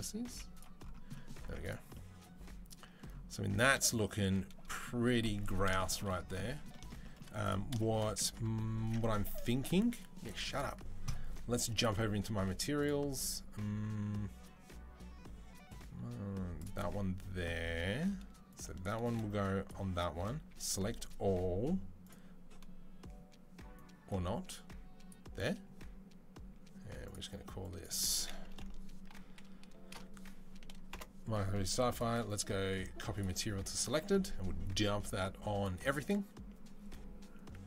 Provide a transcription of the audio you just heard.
There we go. So I mean, that's looking pretty grouse right there. What I'm thinking, yeah, shut up. Let's jump over into my materials. That one there. So that one will go on that one. Select all. Or not. There. And we're just going to call this Micro Sci-Fi. Let's go copy material to selected, and we'll dump that on everything.